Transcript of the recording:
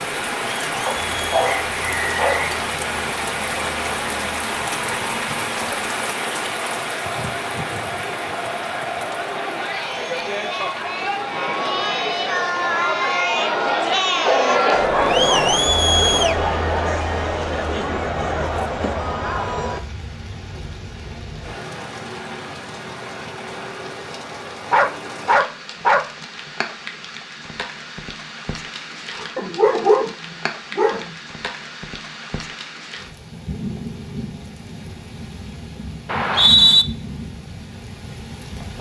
(no speech)